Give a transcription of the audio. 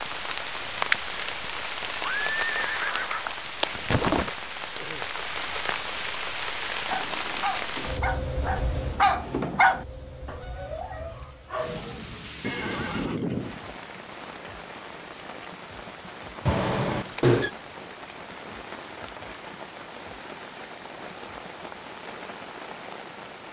(no speech)